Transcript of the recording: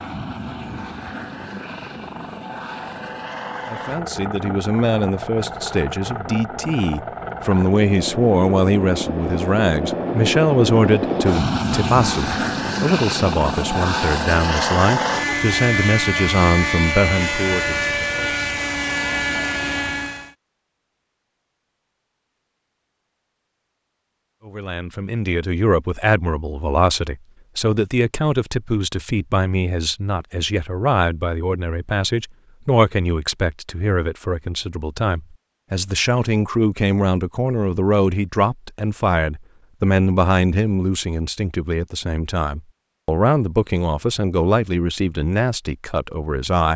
I fancied that he was a man in the first stages of DT, from the way he swore while he wrestled with his rags. Michel was ordered to Tipasu, a little sub-office 1/3 down this line, to send messages on from Berhampur to Chitapur. Overland from India to Europe with admirable velocity, so that the account of Tipu's defeat by me has not as yet arrived by the ordinary passage, nor can you expect to hear of it for a considerable time. As the shouting crew came round a corner of the road, he dropped and fired, the men behind him loosing instinctively at the same time. Round the booking office, and Golightly received a nasty cut over his eye.